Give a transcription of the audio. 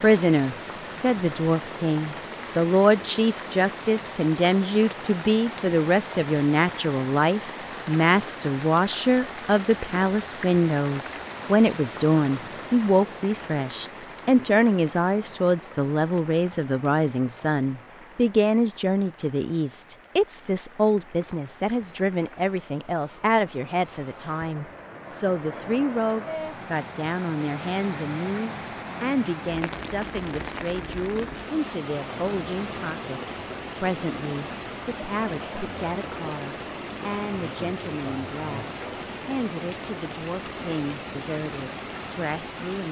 "Prisoner," said the Dwarf King, "the Lord Chief Justice condemns you to be, for the rest of your natural life, Master Washer of the palace windows." When it was dawn, he woke refreshed, and turning his eyes towards the level rays of the rising sun, began his journey to the east. "It's this old business that has driven everything else out of your head for the time." So the three rogues got down on their hands and knees and began stuffing the stray jewels into their bulging pockets. Presently, the parrot picked out a card, and the gentleman in black handed it to the Dwarf King, deserted, grasped through